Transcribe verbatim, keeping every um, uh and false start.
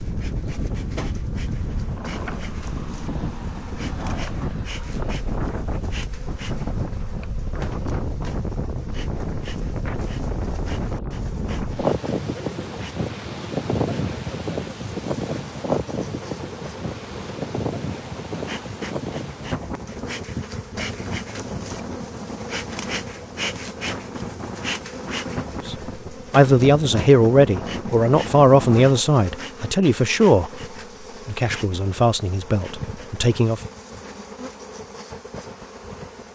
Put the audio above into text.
Either the others are here already, or are not far off on the other side. I tell you for sure. And Kashkar was unfastening his belt and taking off